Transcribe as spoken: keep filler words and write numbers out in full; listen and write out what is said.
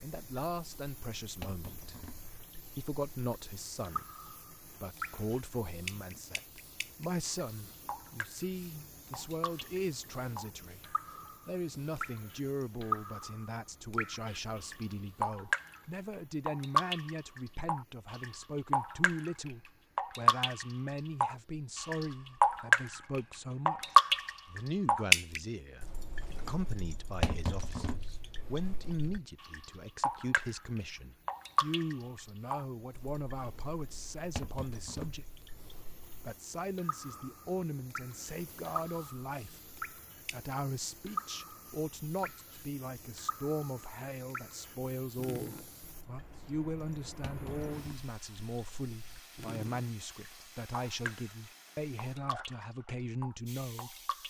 In that last and precious moment, he forgot not his son, but called for him and said, "My son, you see, this world is transitory. There is nothing durable but in that to which I shall speedily go. Never did any man yet repent of having spoken too little, whereas many have been sorry that they spoke so much." The new Grand Vizier, accompanied by his officers, went immediately to execute his commission. You also know what one of our poets says upon this subject, that silence is the ornament and safeguard of life, that our speech ought not to be like a storm of hail that spoils all. But you will understand all these matters more fully by a manuscript that I shall give you. They hereafter have occasion to know